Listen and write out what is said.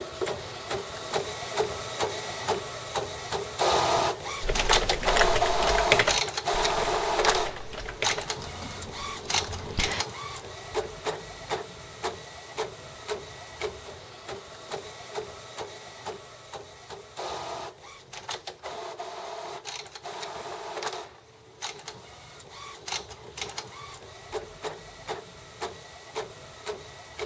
(no speech)